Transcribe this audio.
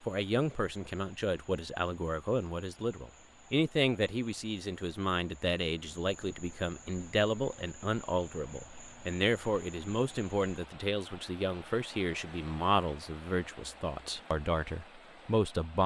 For a young person cannot judge what is allegorical and what is literal. Anything that he receives into his mind at that age is likely to become indelible and unalterable, and therefore it is most important that the tales which the young first hear should be models of virtuous thoughts. Our darter, most abominable